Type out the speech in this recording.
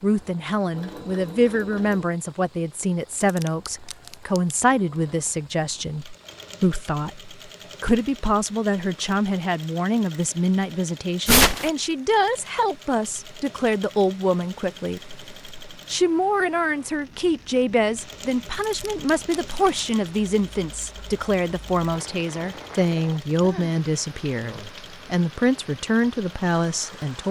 Ruth and Helen, with a vivid remembrance of what they had seen at Sevenoaks, coincided with this suggestion. Ruth thought, could it be possible that her chum had had warning of this midnight visitation? "And she does help us," declared the old woman quickly. "She more than earns her keep, Jabez. Then punishment must be the portion of these infants," declared the foremost hazer. Saying, the old man disappeared, and the prince returned to the palace and told